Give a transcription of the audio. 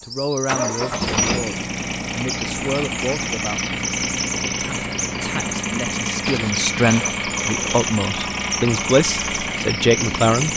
to row around the overturned board, amid the swirl of water about him. He taxed Nettie's skill and strength to the utmost. "Things bliss," said Jake McLaren.